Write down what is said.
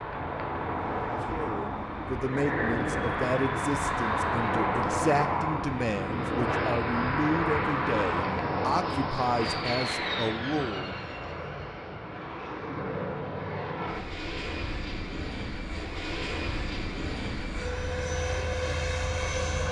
For the maintenance of that existence under exacting demands which are renewed every day, occupies as a rule